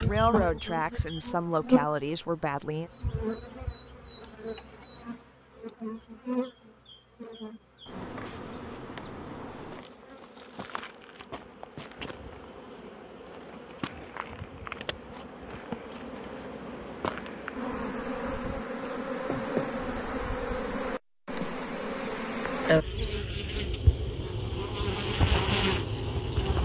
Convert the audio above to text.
Railroad tracks in some localities were badly